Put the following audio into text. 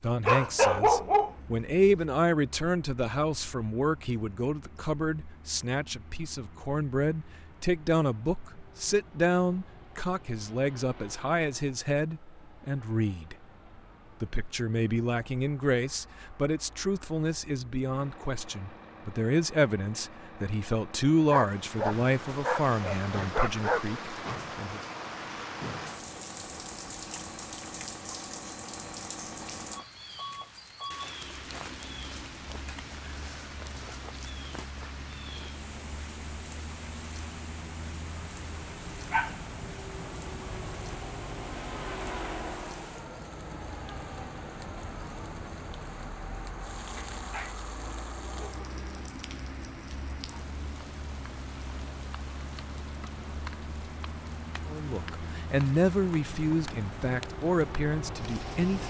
Don Hanks says, when Abe and I returned to the house from work, he would go to the cupboard, snatch a piece of cornbread, take down a book, sit down, cock his legs up as high as his head, and read. The picture may be lacking in grace, but its truthfulness is beyond question. But there is evidence that he felt too large for the life of a farmhand on Pigeon Creek. And never refused in fact or appearance to do anything